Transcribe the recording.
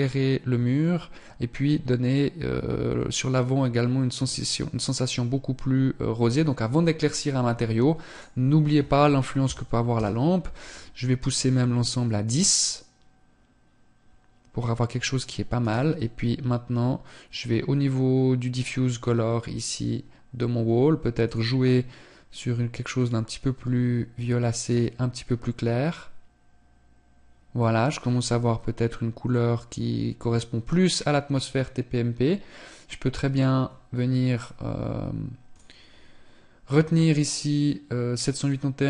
éclairer le mur et puis donner sur l'avant également une sensation beaucoup plus rosée. Donc avant d'éclaircir un matériau, n'oubliez pas l'influence que peut avoir la lampe. Je vais pousser même l'ensemble à 10 pour avoir quelque chose qui est pas mal. Et puis maintenant, je vais au niveau du diffuse color ici de mon wall, peut-être jouer sur quelque chose d'un petit peu plus violacé, un petit peu plus clair. Voilà, je commence à avoir peut-être une couleur qui correspond plus à l'atmosphère TPMP. Je peux très bien venir retenir ici 781